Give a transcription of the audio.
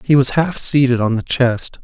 He was half seated on the chest,